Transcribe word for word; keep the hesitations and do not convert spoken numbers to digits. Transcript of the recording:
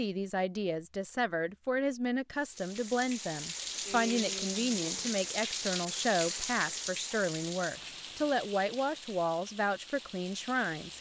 see these ideas dissevered, for it has been accustomed to blend them, finding it convenient to make external show pass for sterling work, to let whitewashed walls vouch for clean shrines,